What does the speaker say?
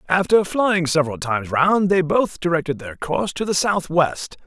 After flying several times round, they both directed their course to the southwest.